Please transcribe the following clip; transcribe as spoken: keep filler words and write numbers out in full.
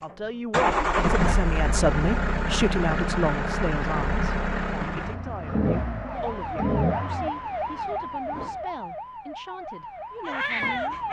I'll tell you what, said the Semiad suddenly, shooting out its long snail's eyes. I'm getting tired of you. All of you. You see, he's sort of under a spell. Enchanted. You know what I mean.